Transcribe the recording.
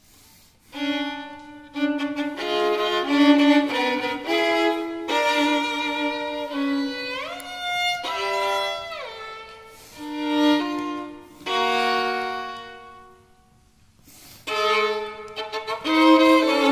(no speech)